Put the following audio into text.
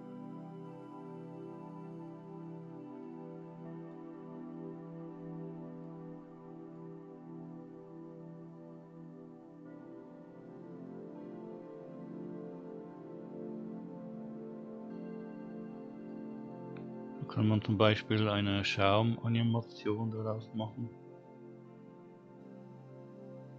Kann man zum Beispiel eine Schaumanimation daraus machen.